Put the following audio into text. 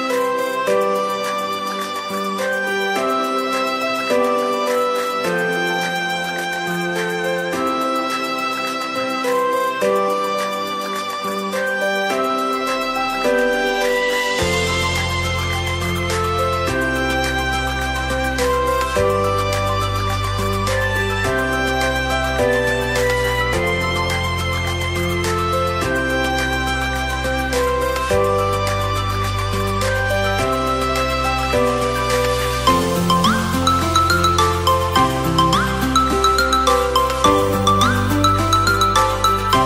(no speech)